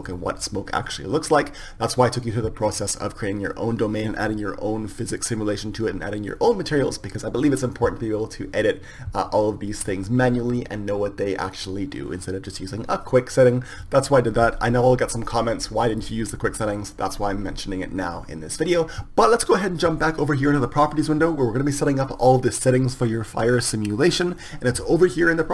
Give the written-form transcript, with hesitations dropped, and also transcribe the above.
and what smoke actually looks like. That's why I took you through the process of creating your own domain and adding your own physics simulation to it and adding your own materials, because I believe it's important to be able to edit all of these things manually and know what they actually do instead of just using a quick setting. That's why I did that. I know I'll get some comments, why didn't you use the quick settings? That's why I'm mentioning it now in this video. But let's go ahead and jump back over here into the properties window where we're going to be setting up all of the settings for your fire simulation, and it's over here in the